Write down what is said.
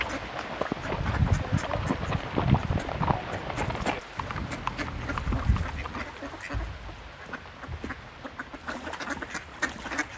(no speech)